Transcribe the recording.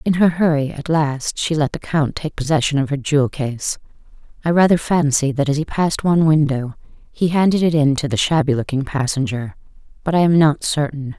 In her hurry, at last, she let the Count take possession of her jewel case. I rather fancied that as he passed one window, he handed it in to the shabby-looking passenger, but I am not certain.